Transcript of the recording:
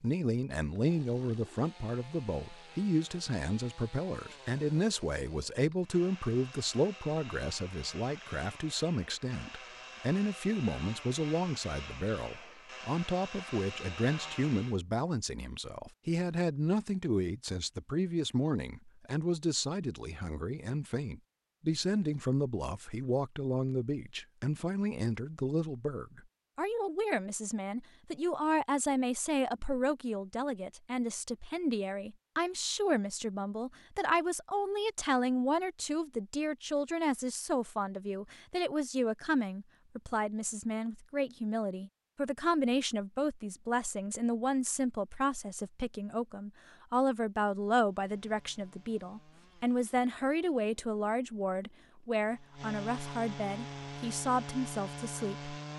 Kneeling and leaning over the front part of the boat, he used his hands as propellers, and in this way was able to improve the slow progress of his light craft to some extent, and in a few moments was alongside the barrel, on top of which a drenched human was balancing himself. He had had nothing to eat since the previous morning, and was decidedly hungry and faint. Descending from the bluff, he walked along the beach, and finally entered the little burg. "Are you aware, Mrs. Mann, that you are, as I may say, a parochial delegate and a stipendiary? I'm sure, Mr. Bumble, that I was only a-telling one or two of the dear children as is so fond of you, that it was you a-coming," replied Mrs. Mann with great humility. For the combination of both these blessings in the one simple process of picking oakum, Oliver bowed low by the direction of the beadle, and was then hurried away to a large ward, where, on a rough hard bed, he sobbed himself to sleep.